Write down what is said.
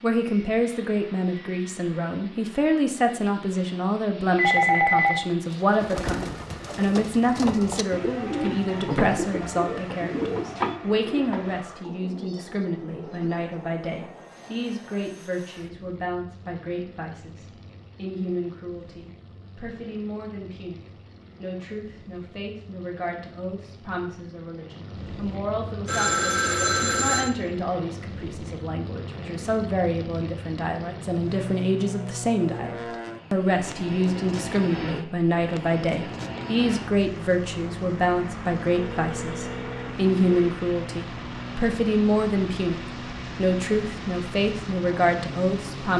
where he compares the great men of Greece and Rome. He fairly sets in opposition all their blemishes and accomplishments of whatever kind, and omits nothing considerable which can either depress or exalt their characters. Waking or rest he used indiscriminately, by night or by day. These great virtues were balanced by great vices: inhuman cruelty, perfidy more than punity, no truth, no faith, no regard to oaths, promises, or religion. A moral, philosophical student does not enter into all these caprices of language, which are so variable in different dialects and in different ages of the same dialect. For rest he used indiscriminately, by night or by day. These great virtues were balanced by great vices: inhuman cruelty, perfidy more than punity, no truth, no faith, no regard to oaths, promises,